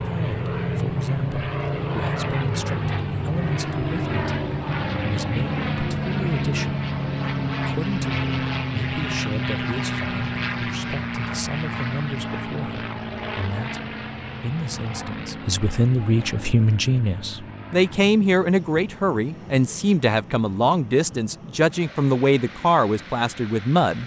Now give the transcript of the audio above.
Cain, for example, who has been instructed in the elements of arithmetic, is made a peculiar addition, according to whom it may be assured that he is found with respect to the sum of the numbers before him, and that, in this instance, is within the reach of human genius. They came here in a great hurry and seemed to have come a long distance, judging from the way the car was plastered with mud.